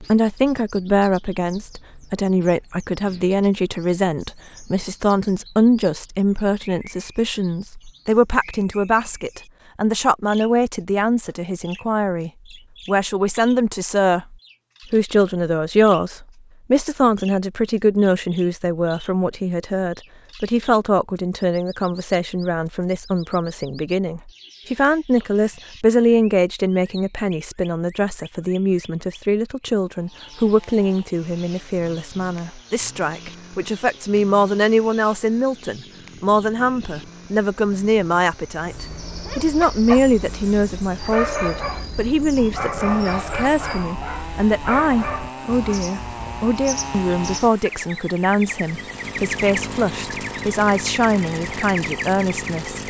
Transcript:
And I think I could bear up against, at any rate I could have the energy to resent, Mrs. Thornton's unjust, impertinent suspicions. They were packed into a basket, and the shopman awaited the answer to his inquiry. "Where shall we send them to, sir?" "Whose children are those? Yours?" Mr. Thornton had a pretty good notion whose they were from what he had heard, but he felt awkward in turning the conversation round from this unpromising beginning. She found Nicholas busily engaged in making a penny spin on the dresser for the amusement of 3 little children who were clinging to him in a fearless manner. "This strike, which affects me more than anyone else in Milton, more than Hamper, never comes near my appetite." It is not merely that he knows of my falsehood, but he believes that someone else cares for me, and that oh dear, room before Dixon could announce him, his face flushed, his eyes shining with kindly earnestness.